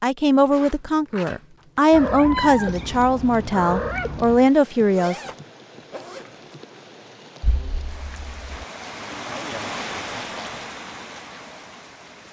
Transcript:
I came over with a conqueror. I am own cousin to Charles Martel, Orlando Furios.